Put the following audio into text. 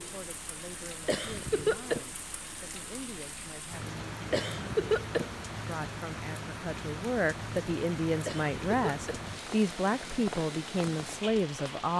reported for laboring in the mines, that the Indians might have brought from Africa to work, that the Indians might rest. These black people became the slaves of all.